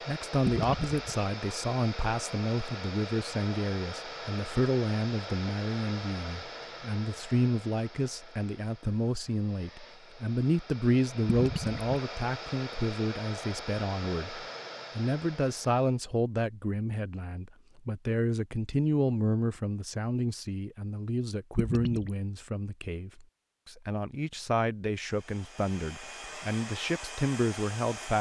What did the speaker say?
Next, on the opposite side, they saw and passed the mouth of the river Sangarius, and the fertile land of the Mariandyni, and the stream of Lycus, and the Anthemosian lake. And beneath the breeze the ropes and all the tackling quivered as they sped onward. And never does silence hold that grim headland, but there is a continual murmur from the sounding sea, and the leaves that quiver in the winds from the cave. And on each side they shook and thundered, and the ship's timbers were held fast